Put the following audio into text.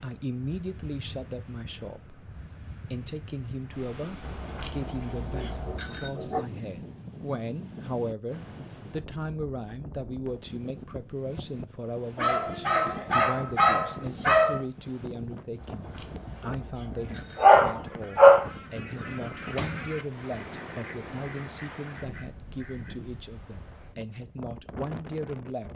I immediately shut up my shop, and taking him to a bath, gave him the best clothes I had. When, however, the time arrived that we were to make preparation for our voyage, to buy the goods necessary to the undertaking, I found they had spent all, and had not one dirham left of the 1,000 sequins I had given to each of them.